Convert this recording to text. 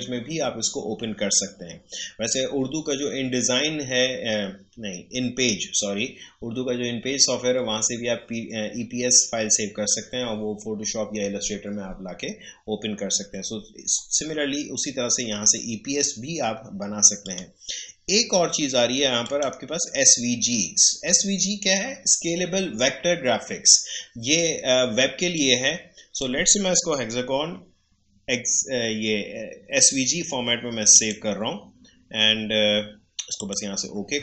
में भी आप इसको ओपन कर सकते हैं। वैसे उर्दू का जो इन डिज़ाइन है उर्दू का जो इन पेज सॉफ्टवेयर है वहाँ से भी आप EPS फाइल सेव कर सकते हैं और वो फोटोशॉप या इलस्ट्रेटर में आप लाके ओपन कर सकते हैं। सो सिमिलरली उसी तरह से यहाँ से EPS भी आप बना सकते हैं। एक और चीज़ आ रही है यहाँ पर आपके पास SVG क्या है? Scalable vector graphics. ये वेब के लिए है। सो लेट्स से मैं इसको हेक्सागोन ये SVG फॉर्मेट में मैं सेव कर रहा हूँ एंड इसको बस यहाँ से ओके